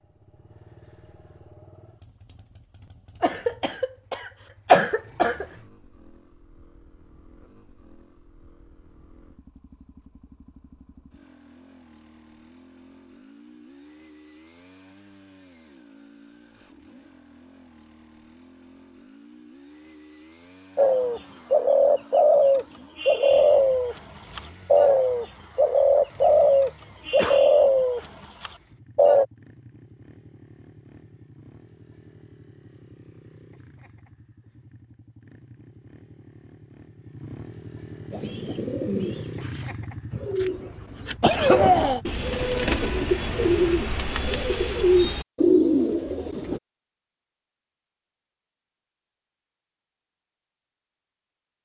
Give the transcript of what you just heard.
(no speech)